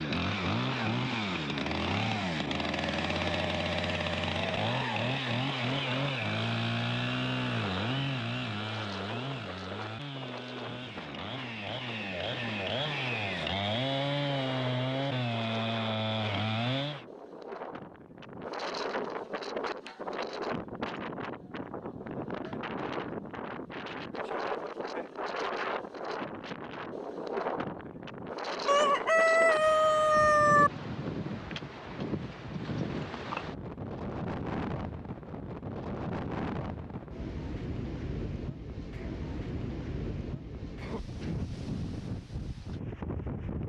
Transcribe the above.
(no speech)